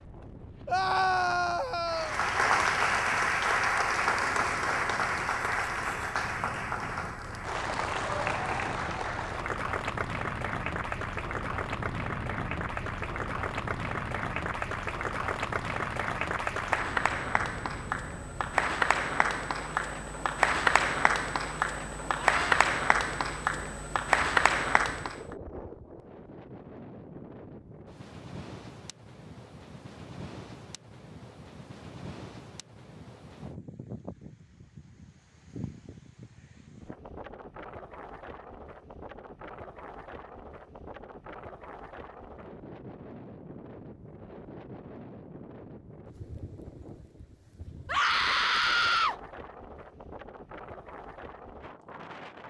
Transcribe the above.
(no speech)